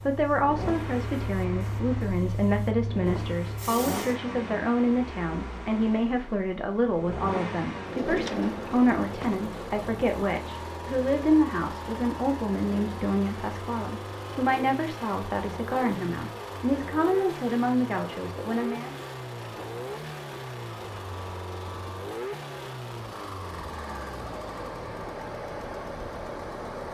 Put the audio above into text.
But there were also Presbyterians, Lutherans, and Methodist ministers, all with churches of their own in the town, and he may have flirted a little with all of them. The person, owner or tenant, I forget which, who lived in the house was an old woman named Doña Pascuala, whom I never saw without a cigar in her mouth. It is commonly said among the gauchos that when a man